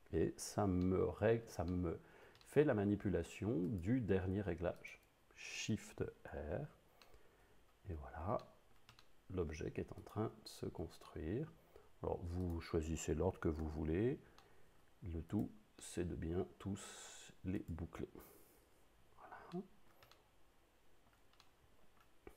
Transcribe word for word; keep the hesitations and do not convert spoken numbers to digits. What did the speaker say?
et ça me, règle, ça me fait la manipulation du dernier réglage. Shift R, et voilà l'objet qui est en train de se construire. Alors vous choisissez l'ordre que vous voulez, le tout c'est de bien tous les boucler. Voilà.